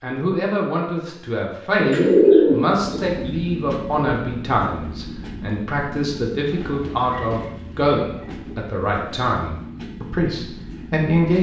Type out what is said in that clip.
and whoever wanteth to have fame must take leave of honour betimes, and practise the difficult art of going at the right time. Priest, and engage